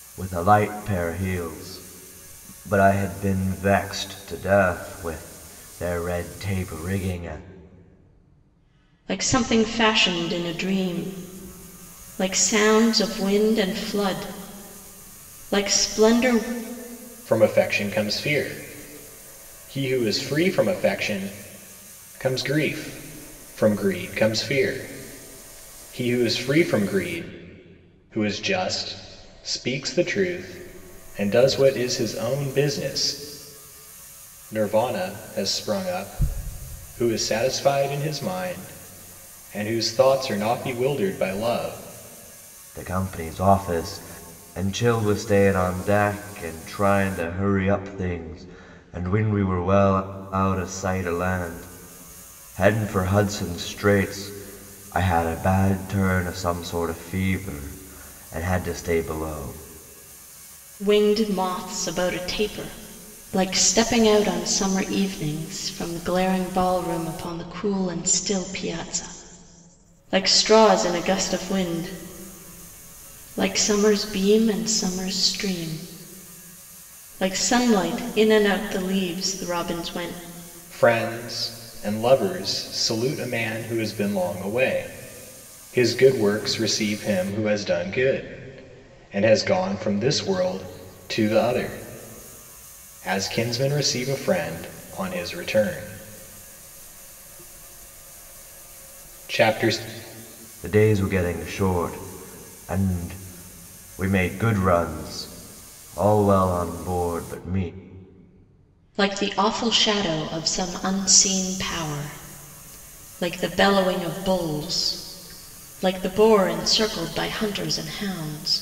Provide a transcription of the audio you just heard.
with a light pair of heels, but I had been vexed to death with their red tape rigging and like something fashioned in a dream, like sounds of wind and flood, like splendor. From affection comes fear. He who is free from affection comes grief. From greed comes fear. He who is free from greed, who is just, speaks the truth, and does what is his own business. Nirvana has sprung up, who is satisfied in his mind, and whose thoughts are not bewildered by love. The company's office, and Chill was staying on deck and trying to hurry up things, and when we were well out of sight of land, heading for Hudson Straits, I had a bad turn of some sort of fever and had to stay below. Winged moths about a taper, like stepping out on summer evenings from the glaring ballroom upon the cool and still piazza, like straws in a gust of wind, like summer's beam and summer's stream, like sunlight in and out the leaves the robins went. Friends and lovers salute a man who has been long away. His good works receive him who has done good, and has gone from this world to the other, as kinsmen receive a friend on his return. Chapters. The days were getting short, and we made good runs, all well on board but me. Like the awful shadow of some unseen power, like the bellowing of bulls, like the boar encircled by hunters and hounds.